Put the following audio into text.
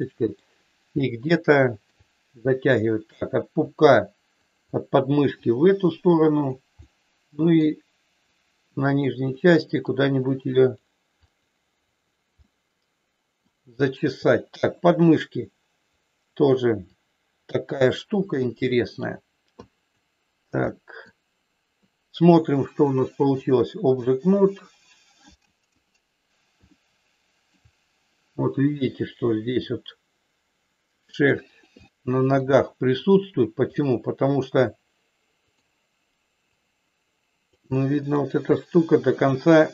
так сказать, и где-то затягивать так, от пупка, от подмышки в эту сторону, ну и на нижней части куда-нибудь ее зачесать. Так, подмышки тоже такая штука интересная. Так, смотрим, что у нас получилось. Object Mode. Вот видите, что здесь вот шерсть на ногах присутствует. Почему? Потому что, ну, видно, вот эта штука до конца